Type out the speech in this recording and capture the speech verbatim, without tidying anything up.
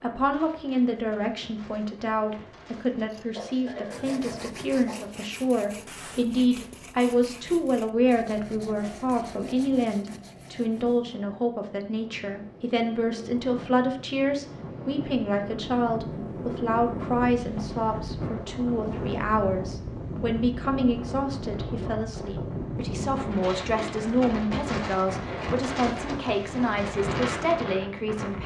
Upon looking in the direction pointed out, I could not perceive the faintest appearance of the shore. Indeed, I was too well aware that we were far from any land to indulge in a hope of that nature. He then burst into a flood of tears, weeping like a child, with loud cries and sobs for two or three hours. When becoming exhausted, he fell asleep. Pretty sophomores dressed as Norman peasant girls were dispensing cakes and ices to a steadily increasing